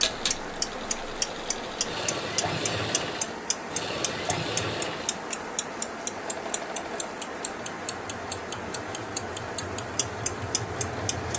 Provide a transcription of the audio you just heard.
(no speech)